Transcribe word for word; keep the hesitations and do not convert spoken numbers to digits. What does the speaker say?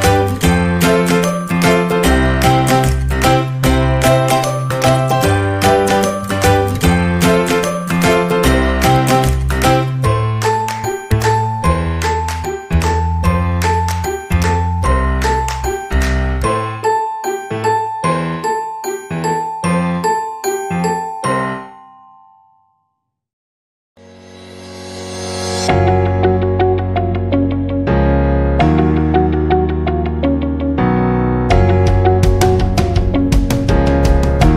(no speech)